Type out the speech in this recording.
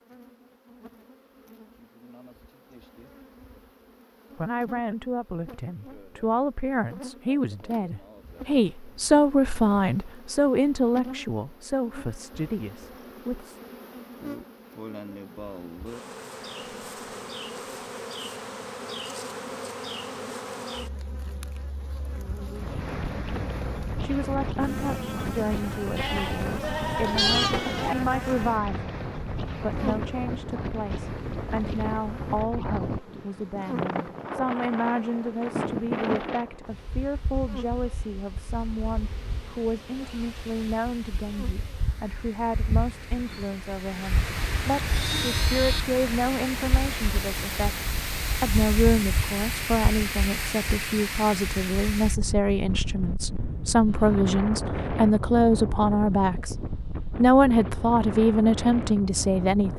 When I ran to uplift him, to all appearance, he was dead. He, so refined, so intellectual, so fastidious, with... She was left untouched during 2 or 3 days, in the hope that she might revive. But no change took place, and now all hope was abandoned. Some imagined this to be the effect of fearful jealousy of someone who was intimately known to Genji, and who had most influence over him. But the spirit gave no information to this effect. Had no room, of course, for anything except a few positively necessary instruments, some provisions, and the clothes upon our backs. No one had thought of even attempting to save anything.